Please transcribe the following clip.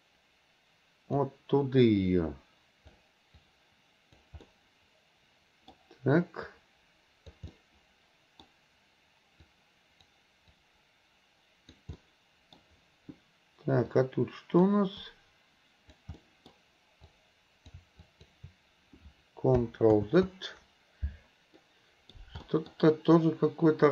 От туди її. Так. Так, а тут что у нас? Ctrl-Z. Что-то тоже какой-то